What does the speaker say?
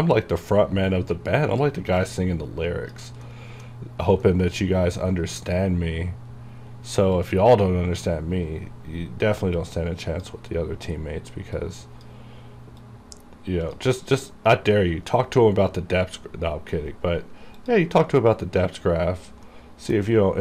I'm like the front man of the band. I'm like the guy singing the lyrics, hoping that you guys understand me. So if y'all don't understand me, you definitely don't stand a chance with the other teammates, because, you know, just I dare you, talk to them about the depth. No, I'm kidding, but yeah, you talk to them about the depth graph. See if you don't